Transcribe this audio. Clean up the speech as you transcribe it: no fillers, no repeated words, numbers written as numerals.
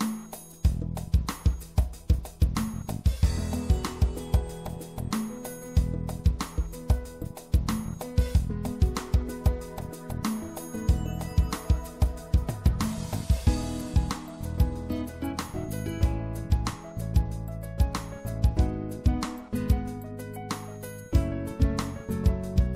(no speech)